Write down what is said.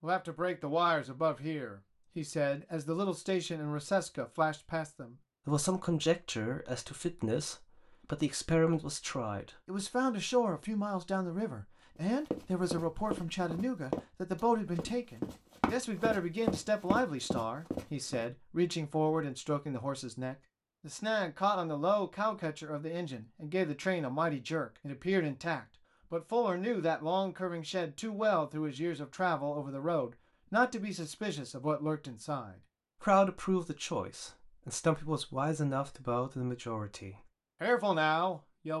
We'll have to break the wires above here, he said, as the little station in Reseska flashed past them. There was some conjecture as to fitness, but the experiment was tried. It was found ashore a few miles down the river, and there was a report from Chattanooga that the boat had been taken. Guess we'd better begin to step lively, Star, he said, reaching forward and stroking the horse's neck. The snag caught on the low cowcatcher of the engine and gave the train a mighty jerk. It appeared intact, but Fuller knew that long curving shed too well through his years of travel over the road not to be suspicious of what lurked inside. Crowd approved the choice, and Stumpy was wise enough to bow to the majority. Careful now, yelled